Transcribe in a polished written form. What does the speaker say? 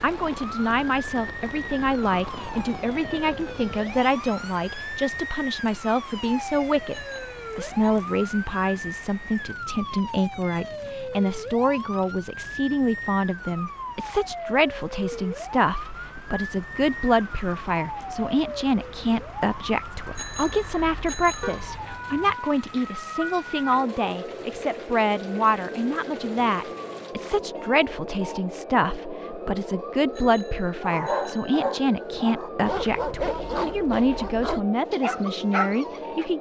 I'm going to deny myself everything I like and do everything I can think of that I don't like, just to punish myself for being so wicked. The smell of raisin pies is something to tempt an anchorite, and the Story Girl was exceedingly fond of them. It's such dreadful tasting stuff, but it's a good blood purifier, so Aunt Janet can't object to it. I'll get some after breakfast. I'm not going to eat a single thing all day, except bread and water, and not much of that. It's such dreadful tasting stuff, but it's a good blood purifier, so Aunt Janet can't object to it. With your money to go to a Methodist missionary, you could